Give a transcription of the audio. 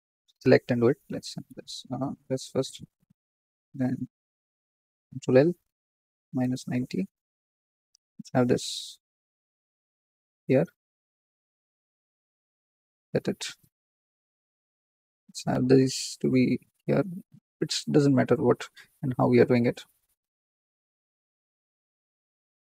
select and do it. Let's send this first, then Control L, -90. Let's have this here. Set it. Let's have these to be here. It doesn't matter what and how we are doing it.